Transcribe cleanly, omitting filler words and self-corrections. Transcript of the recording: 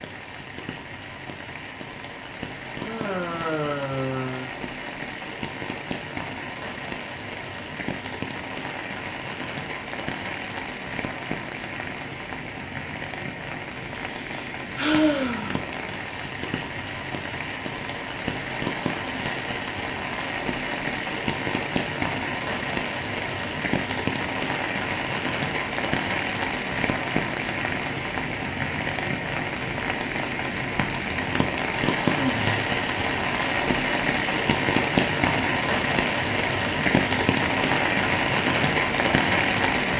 (no speech)